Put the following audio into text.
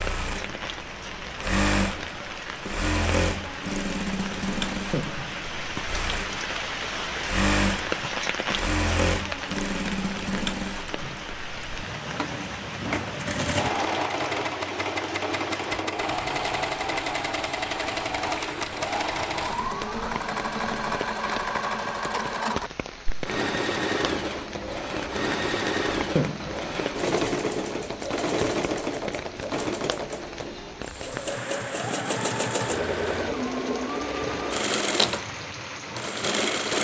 (no speech)